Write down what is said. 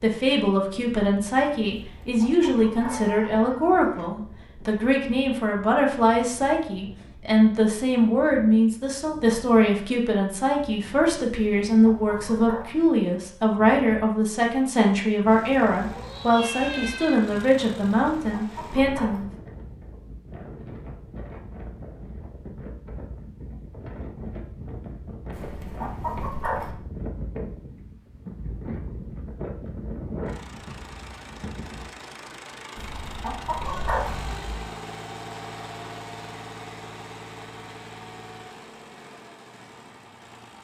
The fable of Cupid and Psyche is usually considered allegorical. The Greek name for a butterfly is Psyche, and the same word means the soul. The story of Cupid and Psyche first appears in the works of Apuleius, a writer of the 2nd century of our era, while Psyche stood on the ridge of the mountain, panting.